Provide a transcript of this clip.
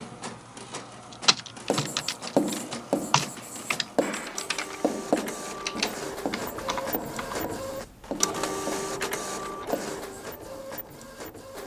(no speech)